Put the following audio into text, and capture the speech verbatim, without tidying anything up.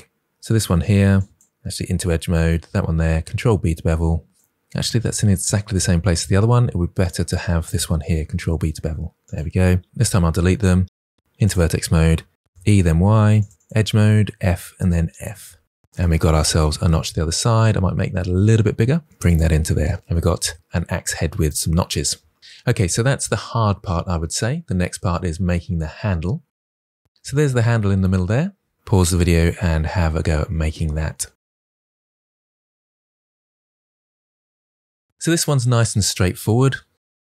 So this one here, actually into edge mode, that one there, Control B to bevel. Actually, that's in exactly the same place as the other one. It would be better to have this one here, Control B to bevel. There we go. This time I'll delete them. Into vertex mode, E then Y, edge mode, F and then F. And we got ourselves a notch to the other side. I might make that a little bit bigger, bring that into there. And we've got an axe head with some notches. Okay, so that's the hard part, I would say. The next part is making the handle. So there's the handle in the middle there. Pause the video and have a go at making that. So this one's nice and straightforward.